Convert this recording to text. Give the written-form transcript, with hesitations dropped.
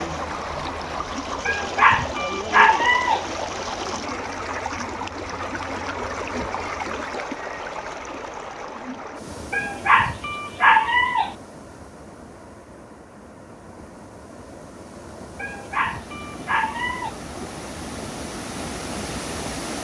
(no speech)